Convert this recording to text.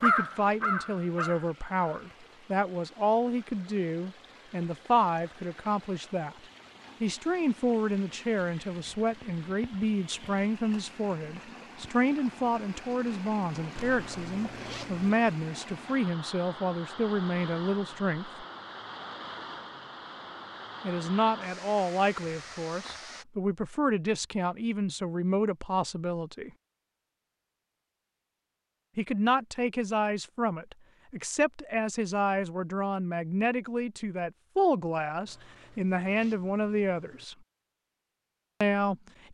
He could fight until he was overpowered. That was all he could do, and the 5 could accomplish that. He strained forward in the chair until the sweat in great beads sprang from his forehead, strained and fought and tore at his bonds in a paroxysm of madness to free himself while there still remained a little strength. It is not at all likely, of course, but we prefer to discount even so remote a possibility. He could not take his eyes from it, except as his eyes were drawn magnetically to that full glass in the hand of one of the others. Now,